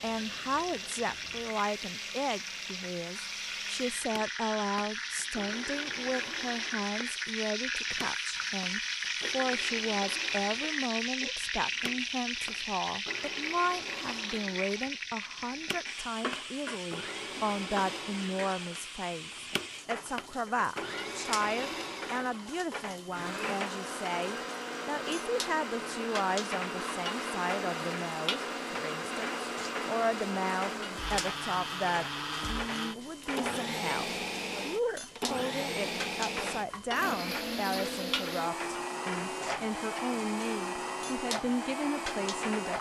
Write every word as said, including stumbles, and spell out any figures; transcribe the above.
and how exactly like an egg he is, she said aloud, standing with her hands ready to catch him, for she was every moment expecting him to fall. It might have been written a hundred times easily on that enormous face. "It's a cravat, child, and a beautiful one, as you say. Now if you had the two eyes on the same side of the nose, for instance, or the mouth at the top, that mm, would be some help." "You're holding it upside down," Alice interrupted. In her own name, he had been given a place in the